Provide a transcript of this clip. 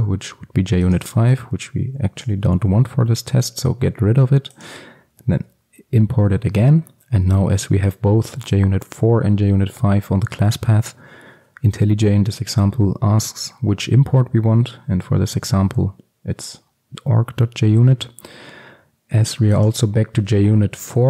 which would be JUnit 5, which we actually don't want for this test, so get rid of it. And then import it again. And now as we have both JUnit 4 and JUnit 5 on the class path, IntelliJ in this example asks which import we want, and for this example it's org.junit. As we are also back to JUnit 4,